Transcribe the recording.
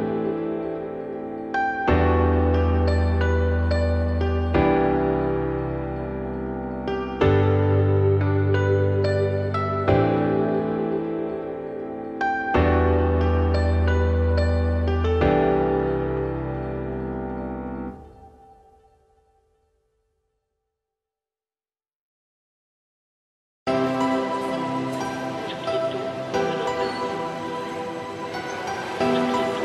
(no speech)